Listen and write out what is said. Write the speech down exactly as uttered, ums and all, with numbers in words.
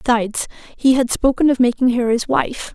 Besides, he had spoken of making her his wife.